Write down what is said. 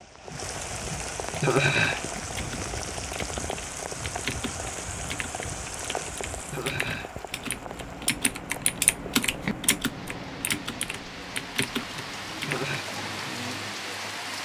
(no speech)